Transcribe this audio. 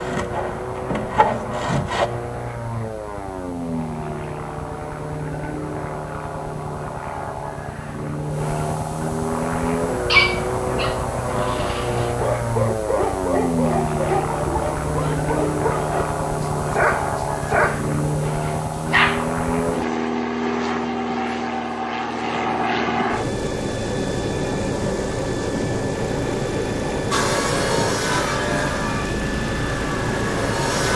(no speech)